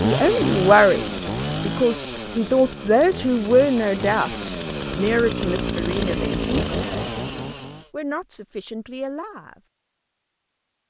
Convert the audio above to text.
Don't worry, because he thought those who were no doubt nearer to Miss Verena than he were not sufficiently alive.